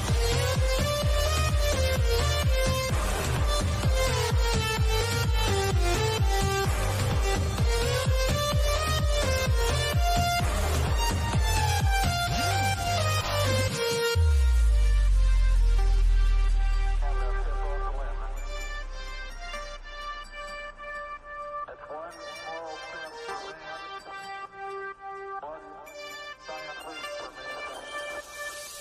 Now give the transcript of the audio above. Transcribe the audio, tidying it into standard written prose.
(no speech)